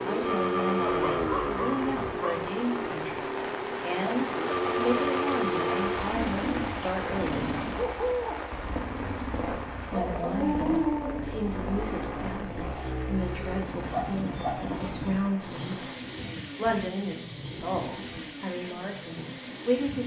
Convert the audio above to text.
I tell them we're going out for a day in the country, and make it fun by all of us start early. But Blondie seemed to lose its balance in the dreadful stillness that surrounds me. "London is dull," I remarked, and waited to